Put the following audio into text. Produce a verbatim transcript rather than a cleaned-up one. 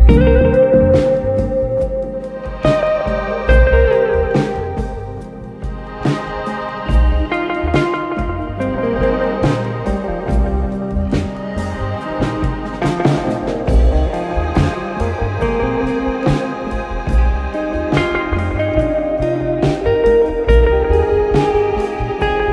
(no speech)